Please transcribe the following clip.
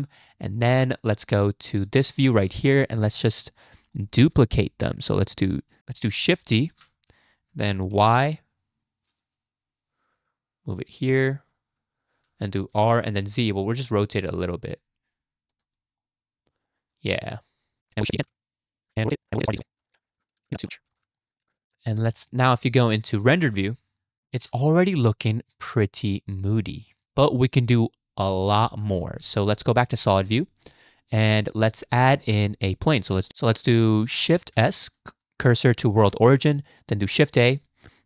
And then let's go to this view right here and let's just duplicate them. So let's do Shift D, then Y, move it here, and do R and then Z. Well, we'll just rotate it a little bit. Yeah. And let's now, if you go into rendered view, it's already looking pretty moody, but we can do a lot more. So let's go back to solid view and let's add in a plane. So let's do Shift S, cursor to world origin, then do Shift A,